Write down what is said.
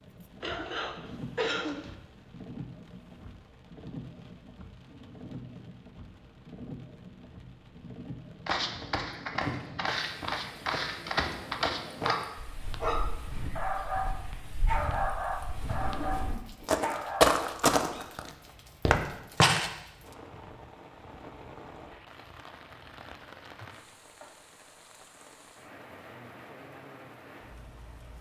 (no speech)